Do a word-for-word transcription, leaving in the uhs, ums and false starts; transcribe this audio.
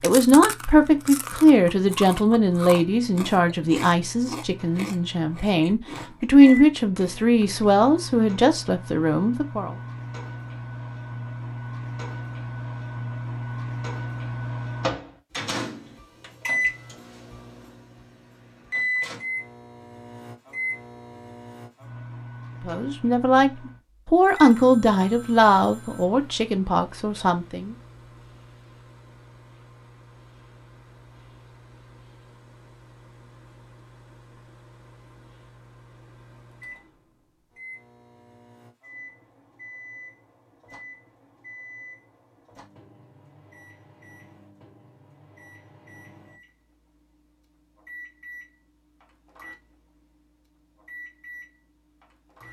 It was not perfectly clear to the gentlemen and ladies in charge of the ices, chickens, and champagne, between which of the three swells who had just left the room the quarrel. Never liked poor uncle died of love or chicken pox or something.